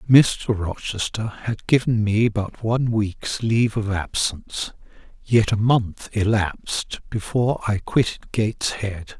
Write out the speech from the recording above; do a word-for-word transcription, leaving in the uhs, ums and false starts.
Mister Rochester had given me but one week's leave of absence, yet a month elapsed before I quitted Gateshead.